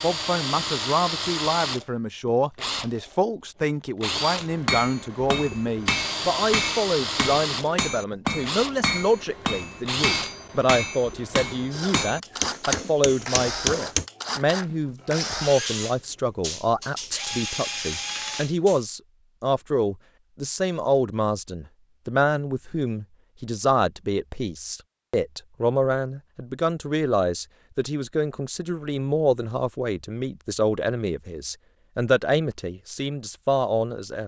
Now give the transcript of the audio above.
Bob found matters rather too lively for him ashore, and his folks think it was writing him down to go with me. But I followed the line of my development too, no less logically than you. But I thought you said you knew that. I'd followed my career. Men who don't come off in life's struggle are apt to be touchy. And he was, after all, the same old Marsden, the man with whom he desired to be at peace. Romoran had begun to realize that he was going considerably more than halfway to meet this old enemy of his, and that amity seemed as far on as ever.